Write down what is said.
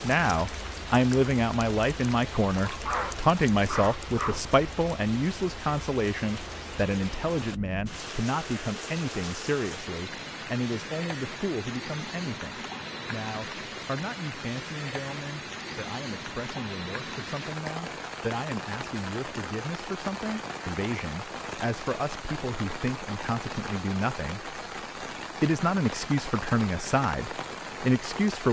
Now, I am living out my life in my corner, taunting myself with the spiteful and useless consolation that an intelligent man cannot become anything seriously, and it is only the fool who becomes anything. Now, are not you fancying, gentlemen, that I am expressing remorse for something now? That I am asking your forgiveness for something? Evasion. As for us people who think and consequently do nothing, it is not an excuse for turning aside, an excuse for